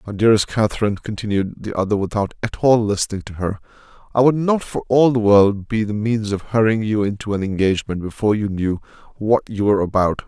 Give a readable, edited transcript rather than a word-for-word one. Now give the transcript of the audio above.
"My dearest Catherine," continued the other without at all listening to her, "I would not for all the world be the means of hurrying you into an engagement before you knew what you were about.